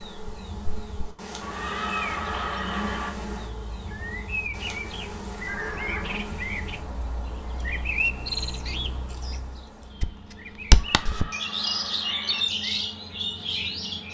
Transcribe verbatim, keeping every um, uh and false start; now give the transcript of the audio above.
(no speech)